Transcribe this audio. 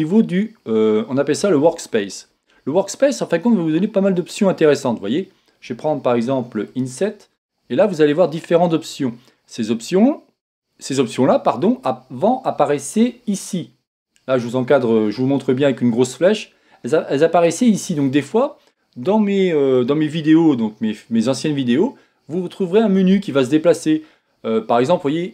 Au niveau du, on appelle ça le workspace. Le workspace, en fin de compte, va vous donner pas mal d'options intéressantes. Vous voyez, je vais prendre par exemple Inset, et là vous allez voir différentes options. Ces options-là, avant apparaissaient ici. Là, je vous encadre, je vous montre bien avec une grosse flèche. Elles apparaissaient ici. Donc des fois, dans mes vidéos, donc mes anciennes vidéos, vous retrouverez un menu qui va se déplacer. Par exemple, vous voyez,